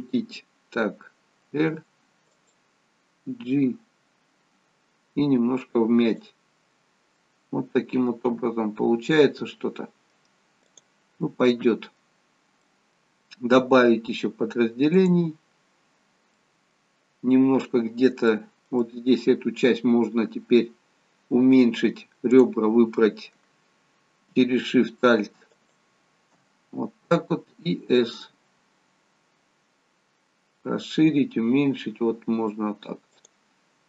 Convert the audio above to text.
запустить. Так, R, G и немножко вмять. Вот таким вот образом получается что-то. Ну, пойдет. Добавить еще подразделений. Немножко где-то вот здесь эту часть можно теперь уменьшить. Ребра выбрать через Shift-Alt. Вот так вот. И S. Расширить, уменьшить. Вот можно вот так.